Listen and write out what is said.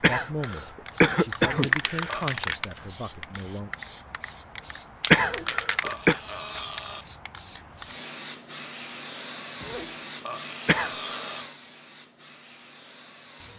That moment, she suddenly became conscious that her bucket no longer...